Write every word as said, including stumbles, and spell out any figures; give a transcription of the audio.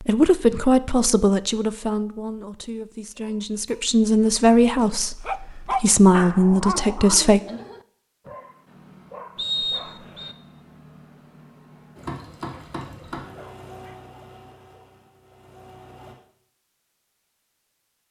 It would have been quite possible that you would have found one or two of these strange inscriptions in this very house. He smiled in the detective's face.